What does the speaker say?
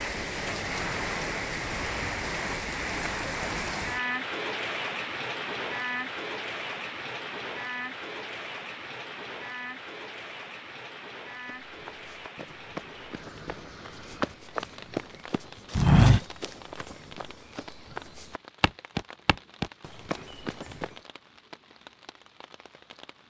(no speech)